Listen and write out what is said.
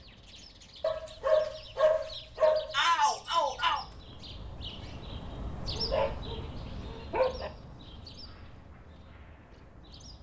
Ow! Ow! Ow!